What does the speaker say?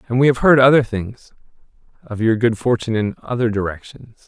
And we have heard other things, of your good fortune in other directions.